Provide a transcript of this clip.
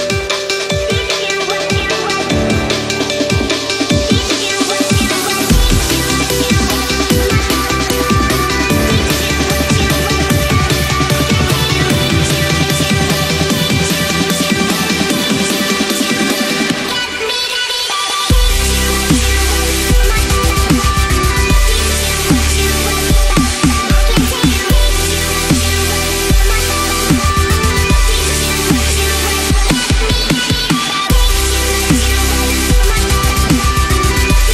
(no speech)